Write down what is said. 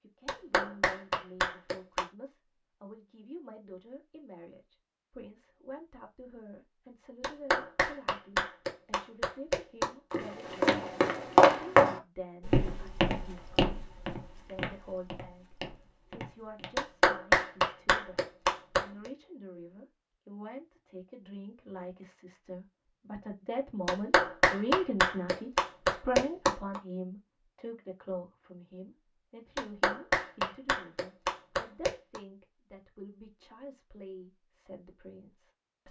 You can bring them to me before Christmas. I will give you my daughter in marriage." Prince went up to her and saluted her politely, and she received him very kindly. "Then I have news for you," said the old hag. "Since you are just like Matilda." On reaching the river, he went to take a drink like his sister, but at that moment Ring and Snati sprang upon him, took the cloak from him, and threw him into the river. "I don't think that will be child's play," said the Prince.